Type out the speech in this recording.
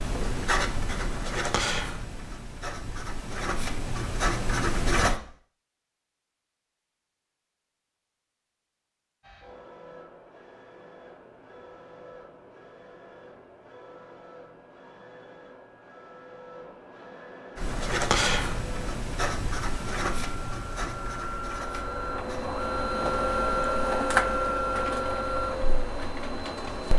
(no speech)